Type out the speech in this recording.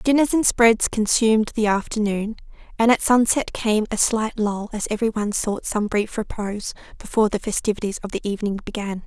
Dinners and spreads consumed the afternoon, and at sunset came a slight lull as everyone sought some brief repose before the festivities of the evening began.